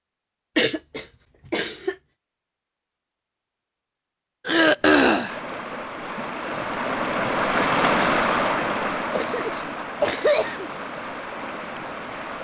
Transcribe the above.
(no speech)